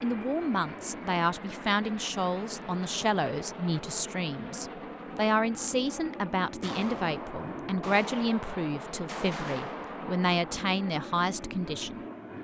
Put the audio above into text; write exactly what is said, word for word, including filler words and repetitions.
In the warm months, they are to be found in shoals on the shallows near to streams. They are in season about the end of April and gradually improve till February, when they attain their highest condition.